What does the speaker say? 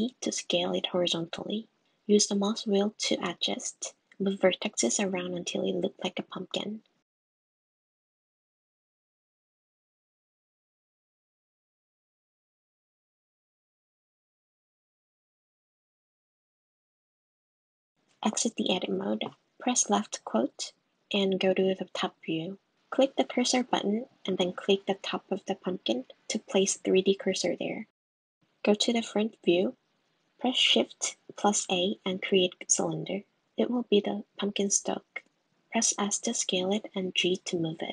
to scale it horizontally. Use the mouse wheel to adjust. Move vertices around until it looks like a pumpkin. Exit the edit mode. Press left quote and go to the top view. Click the cursor button and then click the top of the pumpkin to place 3D cursor there. Go to the front view, press Shift plus A and create cylinder. It will be the pumpkin stalk. Press S to scale it and G to move it.